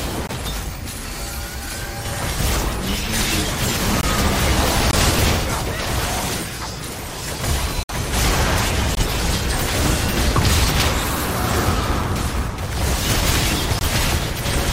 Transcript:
(no speech)